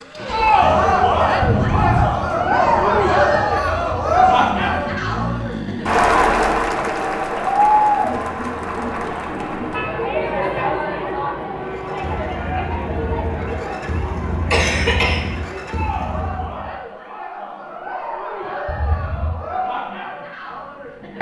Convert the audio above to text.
(no speech)